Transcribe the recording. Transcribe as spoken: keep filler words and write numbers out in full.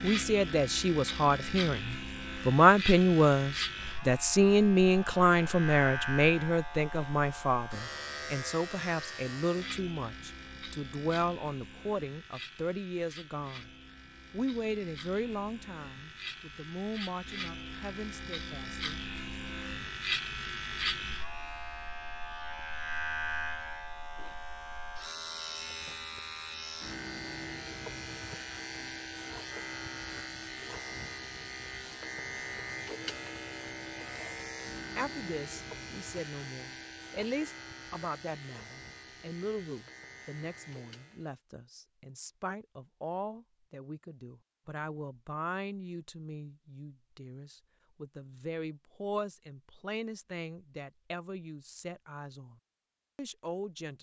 We said that she was hard of hearing, but my opinion was, that seeing me inclined for marriage made her think of my father, and so perhaps a little too much, to dwell on the courting of thirty years agone. We waited a very long time, with the moon marching up heaven steadfastly, After this, we said no more, at least about that matter, and little Ruth, the next morning, left us, in spite of all that we could do. But I will bind you to me, you dearest, with the very poorest and plainest thing that ever you set eyes on. The English old gentleman